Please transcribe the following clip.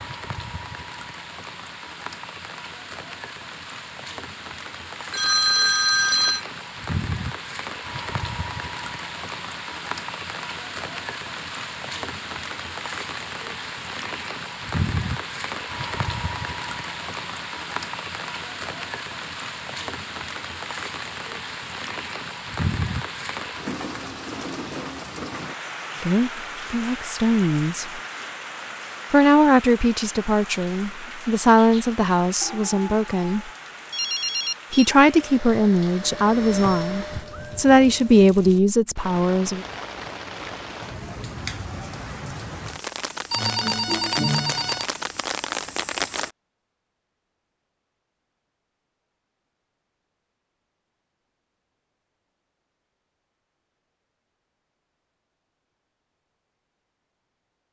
Like stones. For an hour after Peachy's departure, the silence of the house was unbroken. He tried to keep her image out of his mind so that he should be able to use its powers.